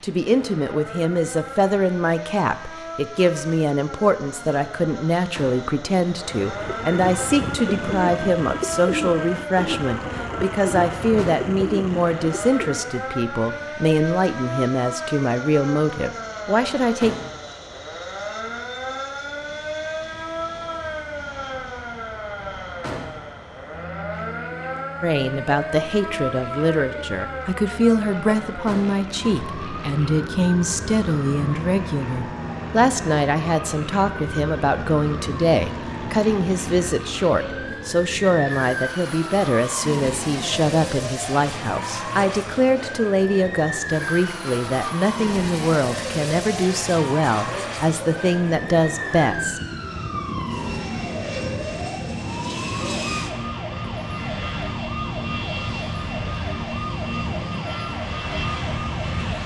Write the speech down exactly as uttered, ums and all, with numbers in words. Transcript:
To be intimate with him is a feather in my cap. It gives me an importance that I couldn't naturally pretend to, and I seek to deprive him of social refreshment because I fear that meeting more disinterested people may enlighten him as to my real motive. Why should I take... rain about the hatred of literature? I could feel her breath upon my cheek, and it came steadily and regular. Last night I had some talk with him about going today, cutting his visit short. So sure am I that he'll be better as soon as he's shut up in his lighthouse. I declared to Lady Augusta briefly that nothing in the world can ever do so well as the thing that does best.